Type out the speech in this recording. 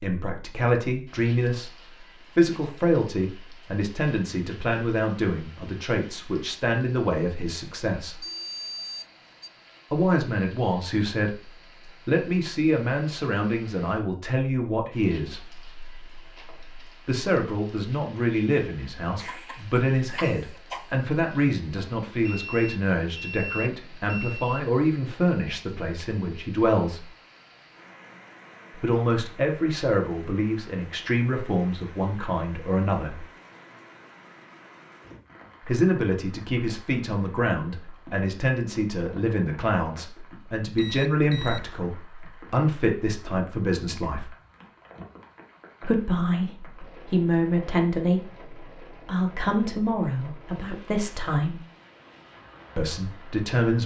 Impracticality, dreaminess, physical frailty, and his tendency to plan without doing are the traits which stand in the way of his success. A wise man it was who said, "Let me see a man's surroundings and I will tell you what he is." The cerebral does not really live in his house, but in his head, and for that reason does not feel as great an urge to decorate, amplify, or even furnish the place in which he dwells. But almost every cerebral believes in extreme reforms of one kind or another. His inability to keep his feet on the ground, and his tendency to live in the clouds, and to be generally impractical, unfit this type for business life. "Goodbye," he murmured tenderly. "I'll come tomorrow about this time." Person determines